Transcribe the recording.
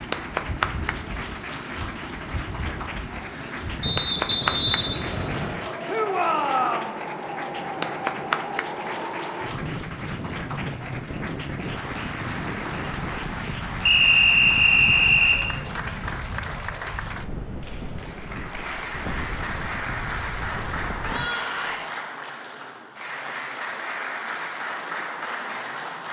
(no speech)